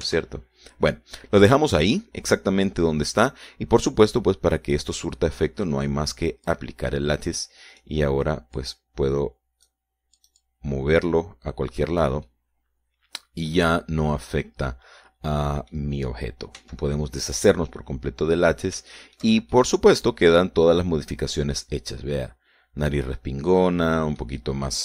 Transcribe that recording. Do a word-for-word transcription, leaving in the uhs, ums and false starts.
¿cierto? Bueno, lo dejamos ahí, exactamente donde está, y por supuesto, pues para que esto surta efecto no hay más que aplicar el látiz, y ahora pues puedo moverlo a cualquier lado y ya no afecta a mi objeto. Podemos deshacernos por completo del látiz y por supuesto quedan todas las modificaciones hechas. Vea, nariz respingona, un poquito más